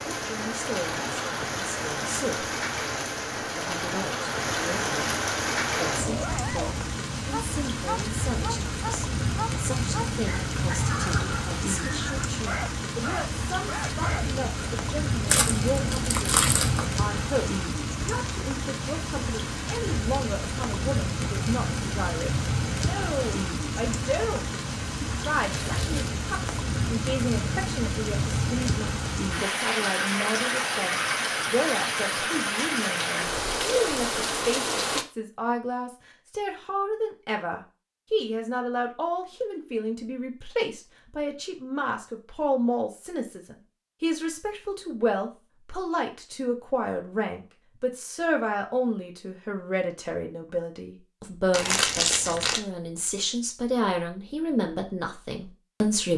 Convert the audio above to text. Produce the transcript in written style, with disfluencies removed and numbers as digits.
してはいますが、such a thing constitutes the word some sparking up the gentleman in your company. I hope not to inflict your company any longer upon a woman who does not desire it. No, I don't. Cried, flashing his cups and gazing affectionately at the policeman. The satellite nodded his head, thereafter his union man, feeling at the face that fixed his eyeglass, stared harder than ever. He has not allowed all human feeling to be replaced by a cheap mask of Pall Mall cynicism. He is respectful to wealth, polite to acquired rank, but servile only to hereditary nobility. Burnished by sulphur and incisions by the iron, he remembered nothing.